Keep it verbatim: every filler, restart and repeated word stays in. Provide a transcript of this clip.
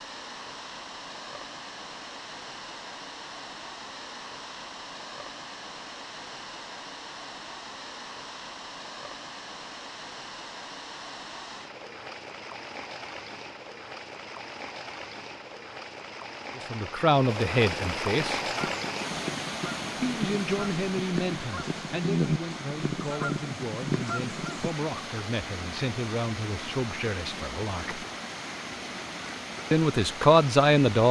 From the crown of the head and face. He was in John Henry Menton, and then he went round the Collins and Gordon, and then Tom Rockford met him and sent him round to the Shropshire for a lark. Then with his cod's eye in the dog.